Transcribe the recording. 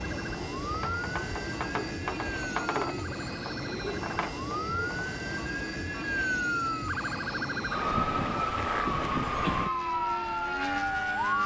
(no speech)